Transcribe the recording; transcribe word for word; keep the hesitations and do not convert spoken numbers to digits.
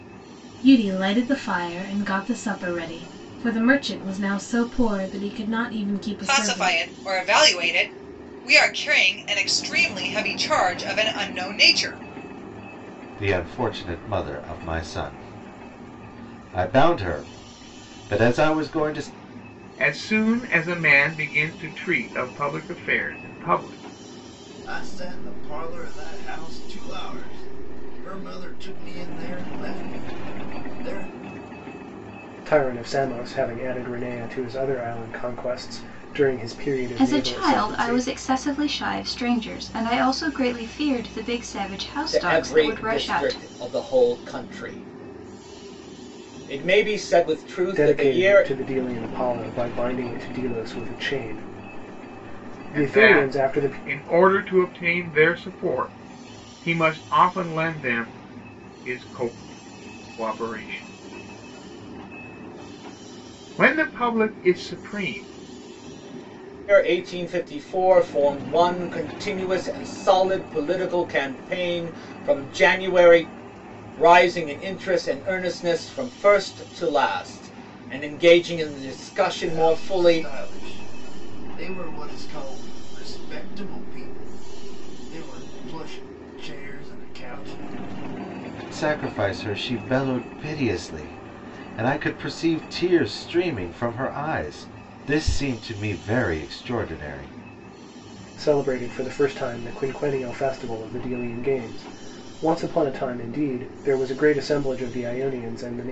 Beauty lighted the fire and got the supper ready, for the merchant was now so poor that he could not even keep a servant. Classify it or evaluate it. We are carrying an extremely heavy charge of an unknown nature. The unfortunate mother of my son. I bound her, but as I was going to... As soon as a man begins to treat of public affairs in public. I sat in the parlor of that house two hours. Her mother took me in there and left me. There. Tyrant of Samos, having added Rhenea to his other island conquests during his period of As a child, I was excessively shy of strangers, and I also greatly feared the big savage house dogs that would rush out. Of the whole country. It may be said with truth that the year to the Delian Apollo by binding it to Delos with a chain. The Athenians, after the in order to obtain their support, he must often lend them his co cooperation. When the public is supreme, year eighteen fifty-four formed one continuous and solid political campaign from January, rising in interest and earnestness from first to last, and engaging in the discussion more fully. Stylish. They were what is called respectable people. They were plush chairs and a couch. Sacrifice her, she bellowed piteously, and I could perceive tears streaming from her eyes. This seemed to me very extraordinary. Celebrated for the first time the quinquennial festival of the Delian Games. Once upon a time, indeed, there was a great assemblage of the Ionians and the